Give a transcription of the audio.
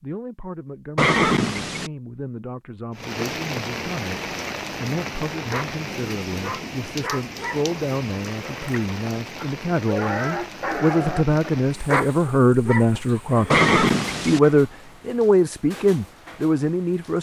The only part of Montgomery's system that came within the doctor's observation was his diet, and that puzzled him considerably. The assistant scrolled down there at the tree and asked, in the casual way, whether the tobacconist had ever heard of the Master of Crockery. See whether, in a way of speaking, there was any need for a